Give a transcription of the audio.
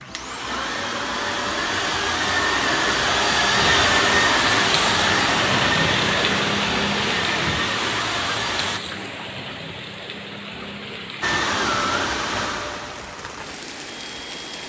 (no speech)